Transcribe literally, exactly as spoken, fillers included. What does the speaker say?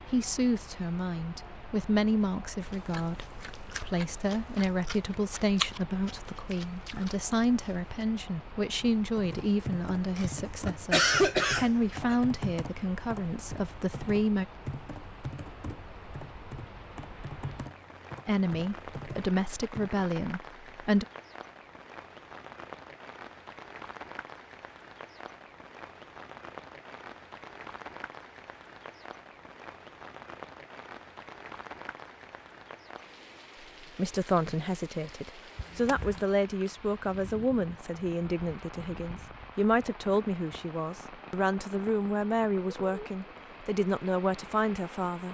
He soothed her mind with many marks of regard, placed her in a reputable station about the queen, and assigned her a pension which she enjoyed even under his successor. Henry found here the concurrence of the three most enemy, a domestic rebellion, and Mister Thornton hesitated. "So that was the lady you spoke of as a woman," said he indignantly to Higgins. "You might have told me who she was." I ran to the room where Mary was working. They did not know where to find her father.